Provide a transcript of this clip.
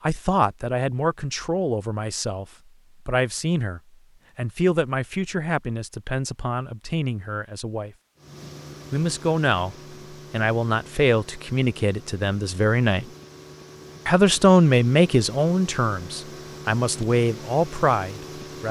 I thought that I had more control over myself, but I have seen her, and feel that my future happiness depends upon obtaining her as a wife. We must go now, and I will not fail to communicate it to them this very night. Heatherstone may make his own terms. I must waive all pride